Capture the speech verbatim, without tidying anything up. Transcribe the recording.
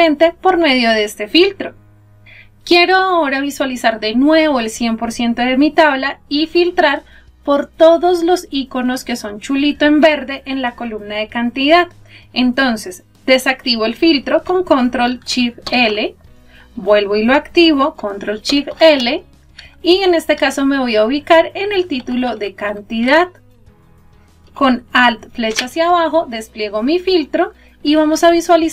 por medio de este filtro. Quiero ahora visualizar de nuevo el cien por ciento de mi tabla y filtrar por todos los iconos que son chulito en verde en la columna de cantidad. Entonces desactivo el filtro con control shift L, vuelvo y lo activo, control shift L, y en este caso me voy a ubicar en el título de cantidad. Con alt flecha hacia abajo despliego mi filtro y vamos a visualizar